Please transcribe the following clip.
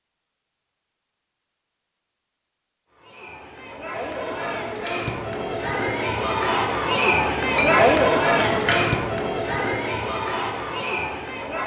(no speech)